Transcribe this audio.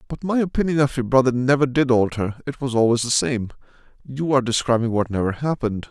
But my opinion of your brother never did alter. It was always the same. You are describing what never happened.